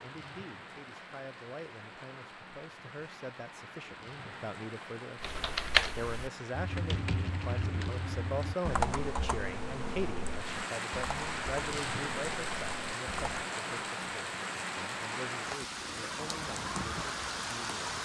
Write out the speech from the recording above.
And indeed, Katie's cry of delight when the plan was proposed to her said that sufficiently, without need of further explanation. There were Mrs. Ashton and Clyde to be homesick also, and in need of cheering, and Katie, as she tried to brighten him, gradually grew right herself, and reflected the great discourse, and Lizzie H. were only